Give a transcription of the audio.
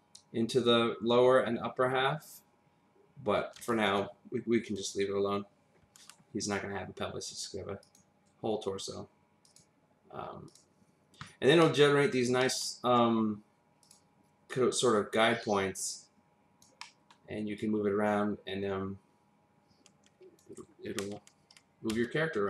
into the lower and upper half. But for now, we can just leave it alone. He's not going to have a pelvis. He's going to have a whole torso. And then it'll generate these nice sort of guide points. And you can move it around and it'll move your character around.